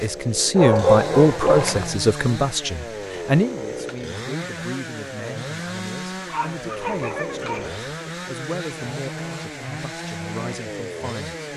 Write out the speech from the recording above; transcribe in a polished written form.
is consumed by all processes of combustion, and in this we include the breathing of men and animals and the decay of vegetable matter, as well as the more active combustion arising from fires.